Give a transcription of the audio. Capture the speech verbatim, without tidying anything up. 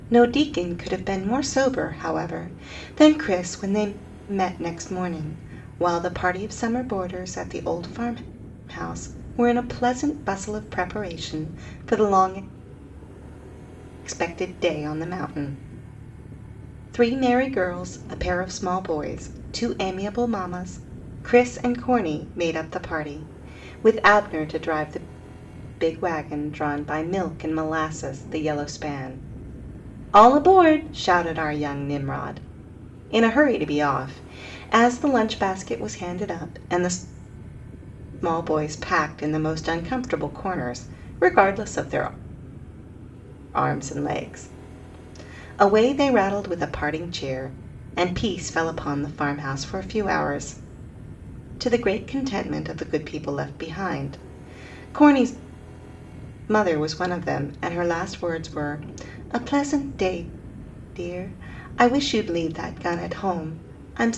No deacon could have been more sober, however, than Chris when they met next morning, while the party of summer boarders at the old farmhouse were in a pleasant bustle of preparation for the long-expected day on the mountain. Three merry girls, a pair of small boys, two amiable mammas, Chris and Corny made up the party, with Abner to drive the big wagon drawn by Milk and Molasses, the yellow span. "All aboard!" shouted our young Nimrod, in a hurry to be off, as the lunch basket was handed up and the small boys packed in the most uncomfortable corners, regardless of their arms and legs. Away they rattled with a parting cheer, and peace fell upon the farmhouse for a few hours, to the great contentment of the good people left behind. Corny's mother was one of them, and her last words were, "A pleasant day, dear. I wish you'd leave that gun at home. I'm